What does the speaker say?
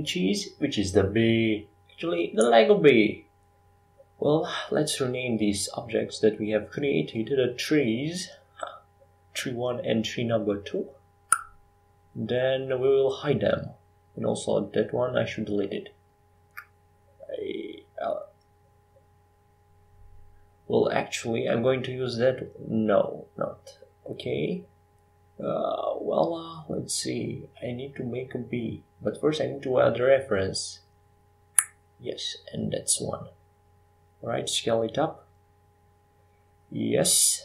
cheese, which is the bay. Actually, the Lego bay. Well, let's rename these objects that we have created to the trees. Tree 1 and tree number 2. Then we will hide them. And also that one, I should delete it. Well, actually, I'm going to use that. No, not. Okay. Let's see. I need to make a B. But first I need to add a reference. Yes, and that's one. Alright, scale it up. Yes.